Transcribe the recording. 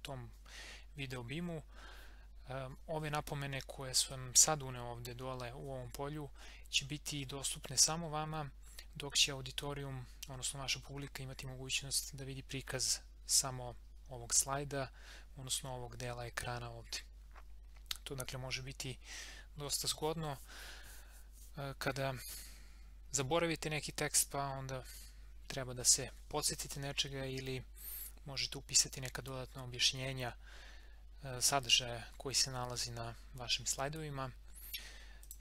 tom video BIM-u. Ove napomene koje sam sad uneo ovdje dole u ovom polju će biti dostupne samo vama, dok će auditorijum, odnosno naša publika, imati mogućnost da vidi prikaz samo ovog slajda, odnosno ovog dela ekrana ovdje. To dakle može biti dosta zgodno kada zaboravite neki tekst pa onda treba da se podsjetite nečega ili možete upisati neka dodatna objašnjenja sadržaja koji se nalazi na vašim slajdovima.